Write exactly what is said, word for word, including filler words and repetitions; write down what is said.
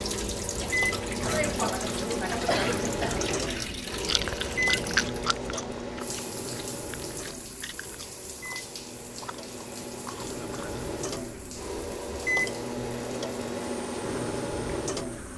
(no speech)